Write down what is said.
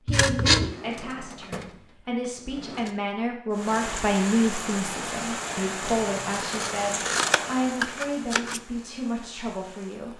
He agreed and taciturn, and his speech and manner were marked by mood cynicism. He told her as she said, "I am afraid that it would be too much trouble for you.